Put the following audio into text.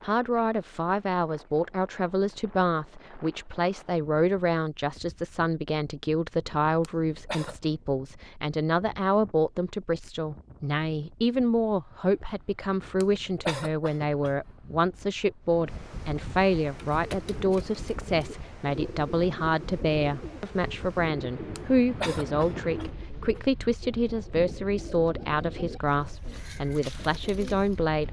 Hard ride of 5 hours brought our travellers to Bath, which place they rode around just as the sun began to gild the tiled roofs and steeples, and another hour brought them to Bristol. Nay, even more, hope had become fruition to her when they were once a shipboard, and failure right at the doors of success made it doubly hard to bear. Match for Brandon, who, with his old trick, quickly twisted his adversary's sword out of his grasp, and with a flash of his own blade